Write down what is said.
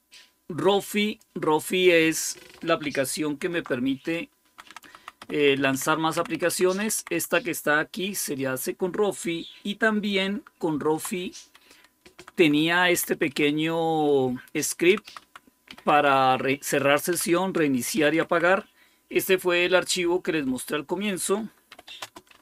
Rofi es la aplicación que me permite lanzar más aplicaciones. Esta que está aquí se hace con Rofi, y también con Rofi tenía este pequeño script para cerrar sesión, reiniciar y apagar. Este fue el archivo que les mostré al comienzo.